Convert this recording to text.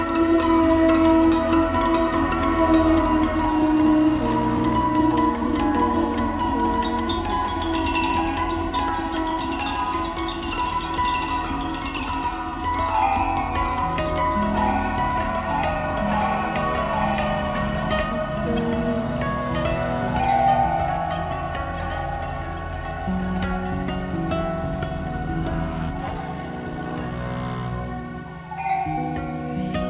(no speech)